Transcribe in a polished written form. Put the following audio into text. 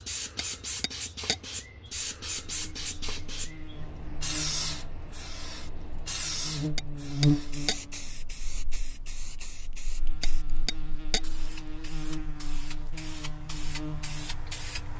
(no speech)